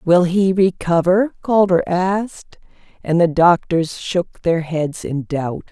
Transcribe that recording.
"Will he recover?" Calder asked, and the doctors shook their heads in doubt.